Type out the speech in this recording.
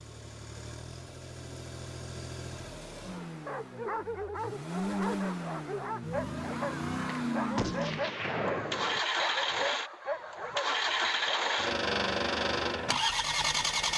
(no speech)